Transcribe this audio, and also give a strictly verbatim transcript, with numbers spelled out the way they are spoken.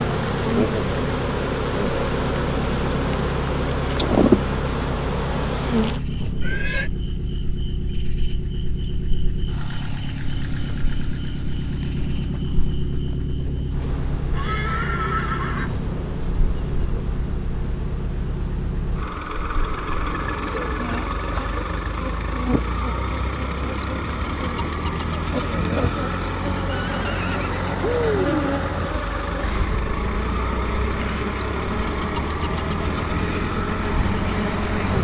(no speech)